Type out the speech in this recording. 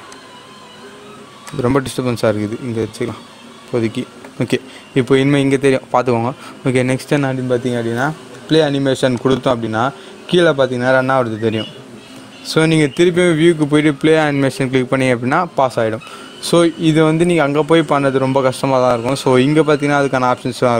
ரொம்ப டிஸ்டர்பன்ஸாக இருக்குது, இங்கே வச்சுக்கலாம் இப்போதைக்கு. ஓகே, இப்போ இனிமேல் இங்கே தெரியும் பார்த்துக்கோங்க. ஓகே, நெக்ஸ்ட் என்ன அப்படின்னு பார்த்தீங்க அப்படின்னா ப்ளே அனிமேஷன் கொடுத்தோம் அப்படின்னா கீழே பார்த்தீங்கன்னா ரன் ஆகுறது தெரியும். ஸோ நீங்கள் திருப்பியும் வியூக்கு போய்ட்டு ப்ளே அனிமேஷன் கிளிக் பண்ணி அப்படின்னா பாஸ் ஆகிடும். ஸோ இது வந்து நீங்கள் அங்கே போய் பண்ணது ரொம்ப கஷ்டமாக தான் இருக்கும். ஸோ இங்கே பார்த்தீங்கன்னா அதுக்கான ஆப்ஷன்ஸ்லாம்